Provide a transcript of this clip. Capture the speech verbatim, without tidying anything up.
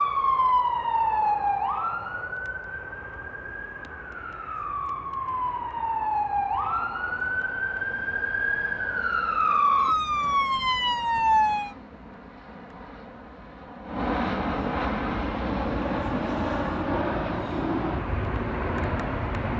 (no speech)